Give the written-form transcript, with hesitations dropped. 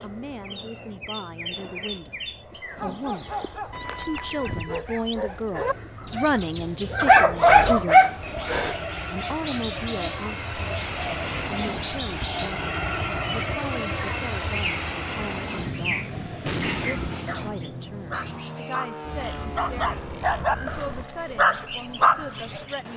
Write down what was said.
A man hastened by under the window. A woman, 2 children, a boy and a girl, running and gesticulating eagerly. An automobile honked and Miss Terry shouted, recalling the telegram to the car and dog. Quite a turn. The guy sat and stared until of a sudden, while he stood thus threatening